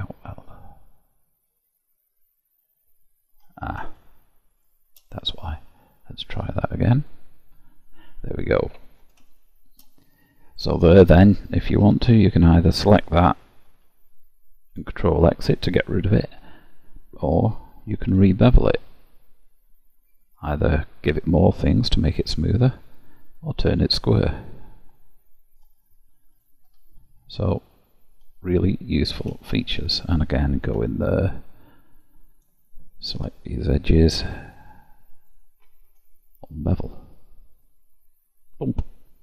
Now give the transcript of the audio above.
well. Ah, that's why. Let's try that again. There we go. So there then, if you want to, you can either select that and Control Exit to get rid of it, or you can re-bevel it. Either give it more things to make it smoother, or turn it square. So, really useful features. And again, go in there, select these edges, bevel. Boom.